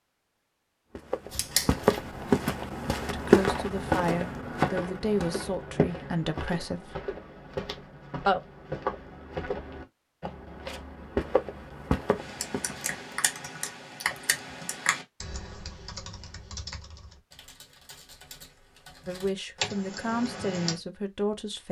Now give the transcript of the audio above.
Close to the fire, though the day was sultry and oppressive. Oh. A wish from the calm steadiness of her daughter's face.